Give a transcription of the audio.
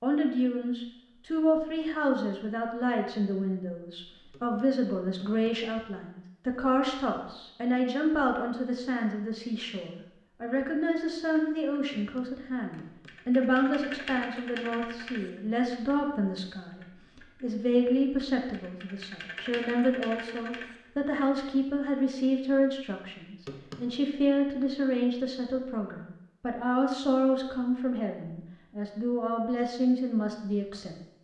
On the dunes, 2 or 3 houses without lights in the windows are visible as greyish outlines. The car stops, and I jump out onto the sands of the seashore. I recognize the sound of the ocean close at hand, and the boundless expanse of the North Sea, less dark than the sky, is vaguely perceptible to the sight. She remembered also that the housekeeper had received her instructions, and she feared to disarrange the settled program. But our sorrows come from heaven, as do our blessings, and must be accepted.